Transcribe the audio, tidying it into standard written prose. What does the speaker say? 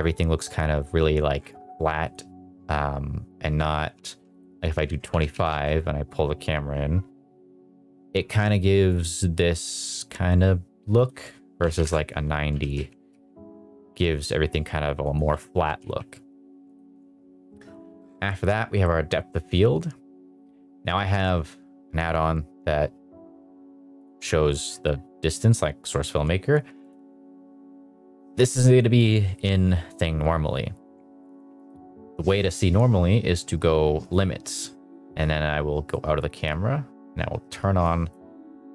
everything looks kind of really like flat, and not, if I do 25 and I pull the camera in, it kind of gives this kind of look versus like a 90 gives everything kind of a more flat look. After that, we have our depth of field. Now I have an add-on that shows the distance like Source Filmmaker. This is going to be in thing normally. The way to see normally is to go limits, and then I will go out of the camera and I will turn on